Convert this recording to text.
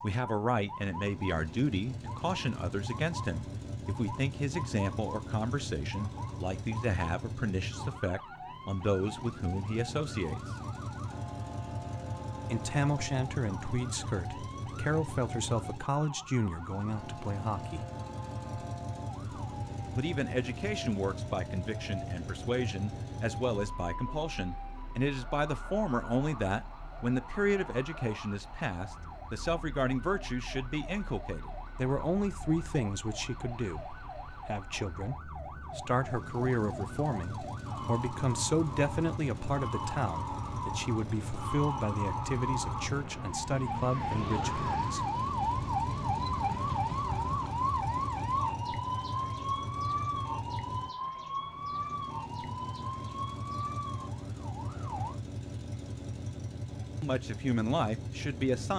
We have a right, and it may be our duty, to caution others against him, if we think his example or conversation likely to have a pernicious effect on those with whom he associates. In tam o' shanter and tweed skirt, Carol felt herself a college junior going out to play hockey. But even education works by conviction and persuasion, as well as by compulsion, and it is by the former only that, when the period of education is past, the self-regarding virtues should be inculcated. There were only 3 things which she could do: have children, start her career of reforming, or become so definitely a part of the town that she would be fulfilled by the activities of church and study club and bridge clubs. Much of human life should be assigned